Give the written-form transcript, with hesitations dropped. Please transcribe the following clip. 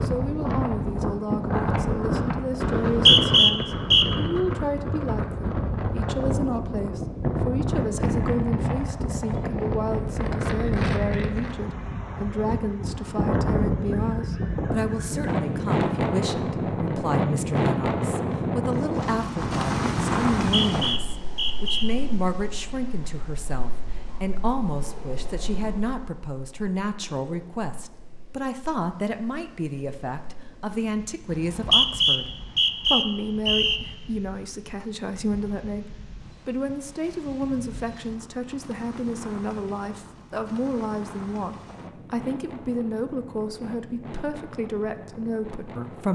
So we will honor these old Argonauts and listen to their stories and stands, and we will try to be like them, each of us in our place, for each of us has a golden fleece to seek and a wild sea to sail in very region, and dragons to fight ere it be ours. But I will certainly come if you wish it, replied Mr. Lennox, with a little afterthought of extreme loneliness, which made Margaret shrink into herself, and almost wish that she had not proposed her natural request. But I thought that it might be the effect of the antiquities of Oxford. Pardon me, Mary. You know I used to catechize you under that name. But when the state of a woman's affections touches the happiness of another life, of more lives than one, I think it would be the nobler course for her to be perfectly direct and open. From